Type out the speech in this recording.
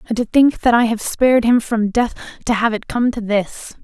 And to think that I have spared him from death, to have it come to this.